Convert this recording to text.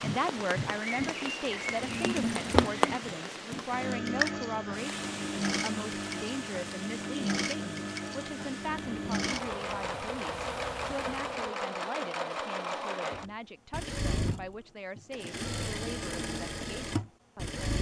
In that work, I remember he states that a fingerprint affords evidence requiring no corroboration, a most dangerous and misleading statement, which has been fastened upon eagerly by the police, who have naturally been delighted at obtaining a sort of magic touchstone by which they are saved from the labor of investigation.